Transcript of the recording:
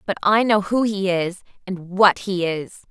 but I know who he is and what he is.